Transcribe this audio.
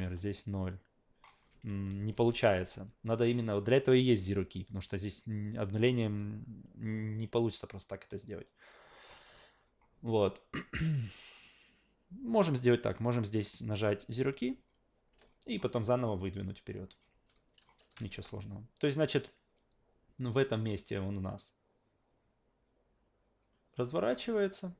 здесь 0. Не получается. Надо именно... Вот для этого и есть Zero Key, потому что здесь обнулением не получится просто так это сделать. Вот. Можем сделать так. Можем здесь нажать Zero Key и потом заново выдвинуть вперед. Ничего сложного. То есть, значит, в этом месте он у нас разворачивается.